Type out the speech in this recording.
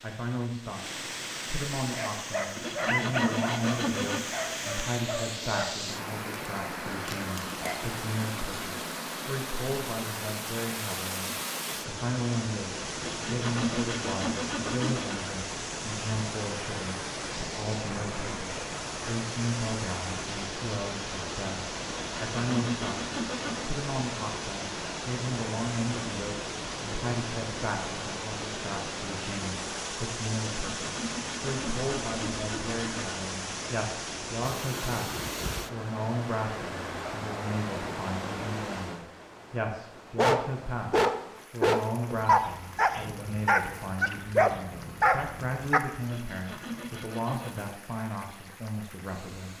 I finally stopped, put him on the oxygen, made him a long way to go, and tied his head back with his over straps to the chain, took the nearest person, very cold by his head very heavily. I finally undid, gave him a little water, filled his ankle, and a handful of sugar, all the more quickly. Very soon fell down, and 2 hours was dead. I finally stopped, put him on the oxygen, gave him the long end of the rope, and tied his head back with his over straps to the chain. Very cold by the head, very heavily. Yes, the ox has passed. We're in all Nebraska, and we're unable to find any longer. Yes, the ox has passed. We're in all Nebraska, and we're unable to find even longer. The fact gradually became apparent that the loss of that fine ox was almost irreparable.